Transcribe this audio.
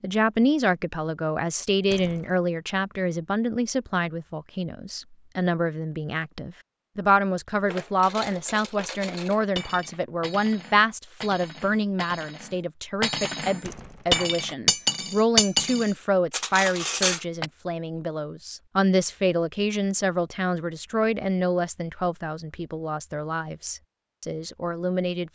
The Japanese archipelago, as stated in an earlier chapter, is abundantly supplied with volcanoes, a number of them being active. The bottom was covered with lava, and the southwestern and northern parts of it were one vast flood of burning matter in a state of terrific ebullition, rolling to and fro its fiery surges and flaming billows. On this fatal occasion, several towns were destroyed, and no less than 12,000 people lost their lives, or illuminated